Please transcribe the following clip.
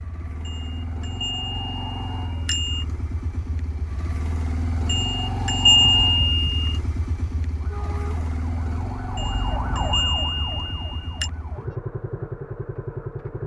(no speech)